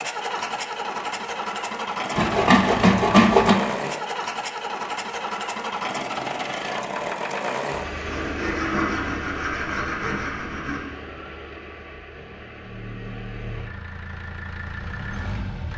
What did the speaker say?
(no speech)